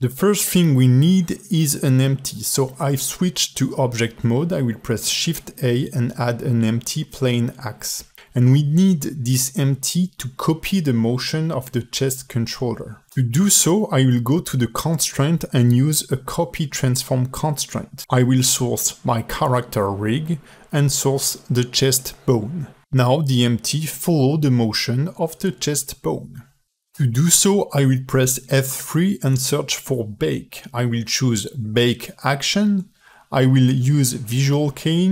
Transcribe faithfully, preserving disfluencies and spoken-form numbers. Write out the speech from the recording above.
The first thing we need is an empty, so I've switched to object mode. I will press Shift A and add an empty plain axe. And we need this empty to copy the motion of the chest controller. To do so, I will go to the constraint and use a copy transform constraint. I will source my character rig and source the chest bone. Now the empty follows the motion of the chest bone. To do so, I will press F three and search for bake. I will choose bake action. I will use visual keying